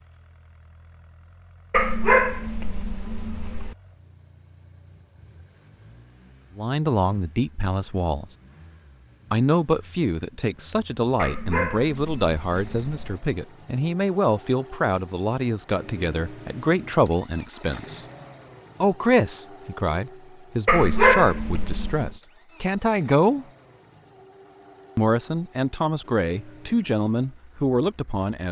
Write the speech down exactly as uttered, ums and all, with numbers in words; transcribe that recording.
Lined along the deep palace walls. I know but few that take such a delight in the brave little diehards as Mister Piggott, and he may well feel proud of the lot he has got together at great trouble and expense. "Oh, Chris," he cried, his voice sharp with distress, "can't I go?" Morrison and Thomas Gray, two gentlemen who were looked upon as